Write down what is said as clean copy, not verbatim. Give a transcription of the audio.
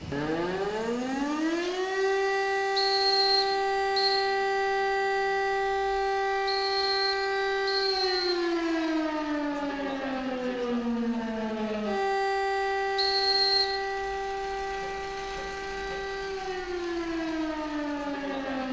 (no speech)